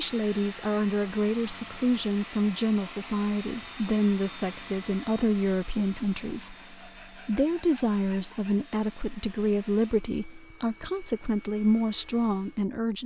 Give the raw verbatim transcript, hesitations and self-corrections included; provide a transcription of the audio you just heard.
French ladies are under a greater seclusion from general society than the sex is in other European countries. Their desires of an adequate degree of liberty are consequently more strong and urgent.